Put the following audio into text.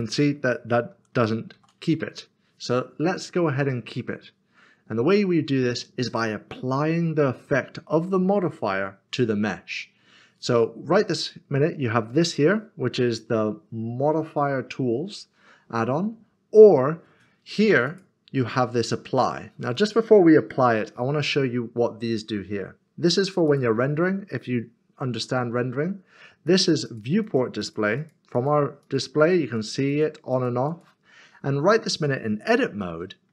And see that that doesn't keep it. So let's go ahead and keep it. And the way we do this is by applying the effect of the modifier to the mesh. So right this minute you have this here, which is the modifier tools add-on, or here you have this apply. Now just before we apply it, I want to show you what these do here. This is for when you're rendering, if you understand rendering. This is viewport display. From our display you can see it on and off. And right this minute in edit mode,